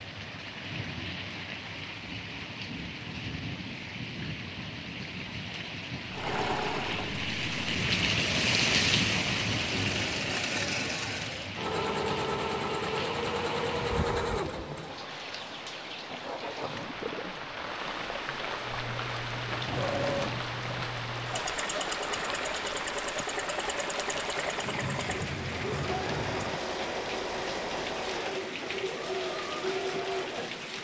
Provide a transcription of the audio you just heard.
(no speech)